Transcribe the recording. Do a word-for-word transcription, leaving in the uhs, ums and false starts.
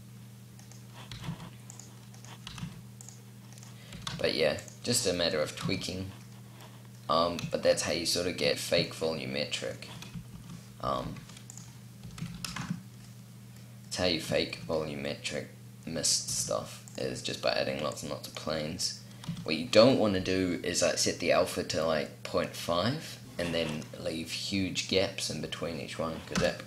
But yeah, just a matter of tweaking. Um, but that's how you sort of get fake volumetric. Um, that's how you fake volumetric mist stuff, is just by adding lots and lots of planes. What you don't want to do is like set the alpha to like zero point five and then leave huge gaps in between each one, because that